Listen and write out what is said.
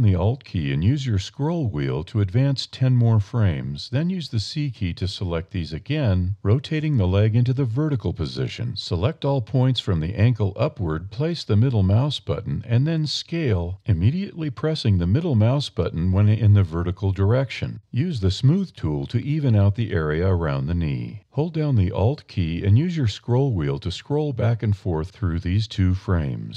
the Alt key and use your scroll wheel to advance 10 more frames. Then use the C key to select these again, rotating the leg into the vertical position. Select all points from the ankle upward, place the middle mouse button, and then scale, immediately pressing the middle mouse button when in the vertical direction. Use the Smooth tool to even out the area around the knee. Hold down the Alt key and use your scroll wheel to scroll back and forth through these 2 frames.